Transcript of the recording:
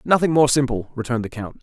"Nothing more simple," returned the Count.